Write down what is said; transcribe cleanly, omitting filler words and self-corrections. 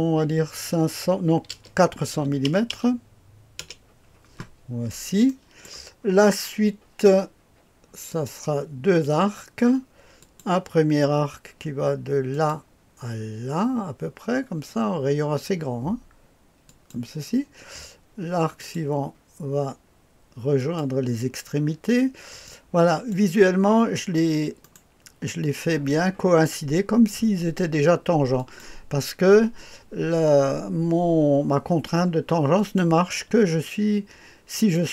On va dire 500, non, 400 mm. Voici. La suite, ça sera 2 arcs. Un premier arc qui va de là à là, à peu près, comme ça, un rayon assez grand, hein, comme ceci. L'arc suivant va rejoindre les extrémités. Voilà, visuellement, je les fais bien coïncider, comme s'ils étaient déjà tangents. Parce que ma contrainte de tangence ne marche que si je